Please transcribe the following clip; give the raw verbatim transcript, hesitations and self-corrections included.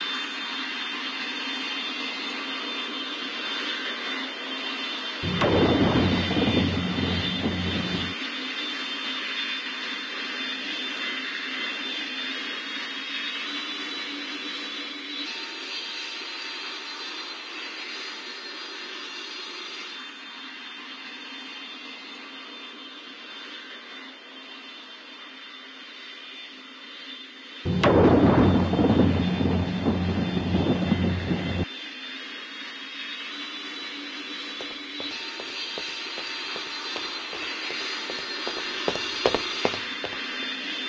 (no speech)